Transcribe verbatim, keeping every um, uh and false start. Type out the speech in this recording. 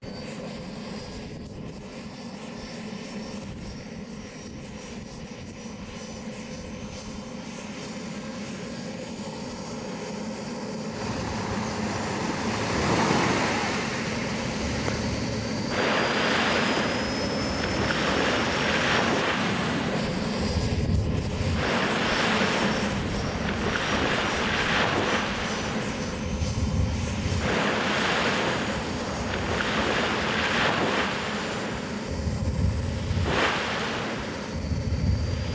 (no speech)